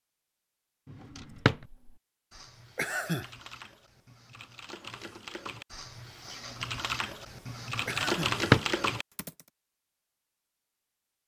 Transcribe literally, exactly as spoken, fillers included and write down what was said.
(no speech)